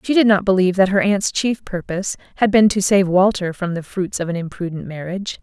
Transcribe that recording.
She did not believe that her aunt's chief purpose had been to save Walter from the fruits of an imprudent marriage.